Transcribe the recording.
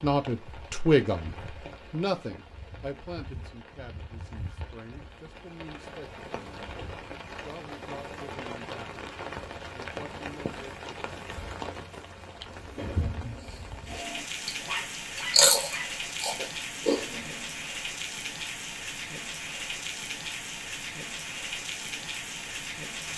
Not a twig on there. Nothing. I planted some cabbages in the spring, just a mean stick.